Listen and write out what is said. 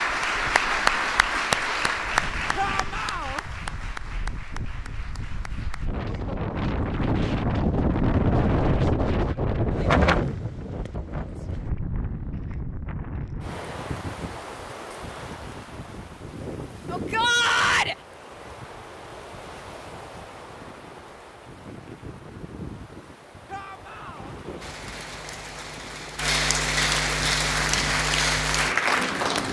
(no speech)